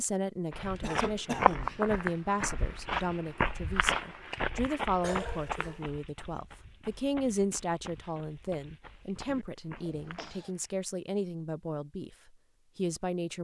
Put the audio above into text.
Senate an account of his mission, one of the ambassadors, Dominic Treviso, drew the following portrait of Louis XII. The king is in stature tall and thin, and temperate in eating, taking scarcely anything but boiled beef. He is by nature